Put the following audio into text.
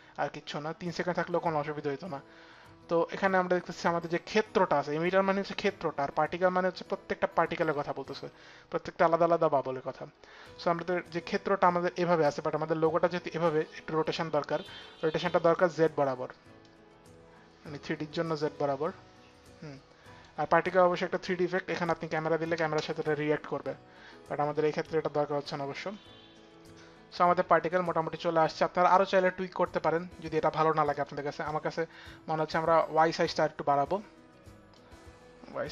আর কিচ্ছু না, 3 সেকেন্ড থাকলেও কোনো অসুবিধা হতো না। তো এখানে আমরা দেখতেছি আমাদের যে ক্ষেত্রটা আছে, এমিটার মানে হচ্ছে ক্ষেত্রটা, আর পার্টিকেল মানে হচ্ছে প্রত্যেকটা পার্টিকেলের কথা বলতেছে, প্রত্যেকটা আলাদা আলাদা বাবলের কথা। সো আমাদের যে ক্ষেত্রটা আমাদের এভাবে আছে, বাট আমাদের লোগোটা যেহেতু এভাবে একটু রোটেশন দরকার, রোটেশনটা দরকার জেড বরাবর, মানে 3Dর জন্য জেড বরাবর। আর পার্টিকেল অবশ্যই একটা 3D ইফেক্ট, এখানে আপনি ক্যামেরা দিলে ক্যামেরার সাথে এটা রিঅ্যাক্ট করবে, বাট আমাদের এই ক্ষেত্রে এটা দরকার হচ্ছে না অবশ্য। সো আমাদের পার্টিকেল মোটামুটি চলে আসছে। আপনারা আরও চাইলে টুইক করতে পারেন যদি এটা ভালো না লাগে আপনাদের কাছে। আমার কাছে মনে হচ্ছে আমরা ওয়াই সাইজটা একটু বাড়াবো, ওয়াই